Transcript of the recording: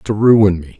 to ruin me.